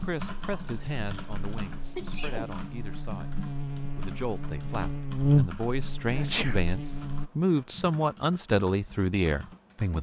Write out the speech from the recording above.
Chris pressed his hands on the wings, spread out on either side. With a jolt, they flapped, and the boy's strange conveyance moved somewhat unsteadily through the air.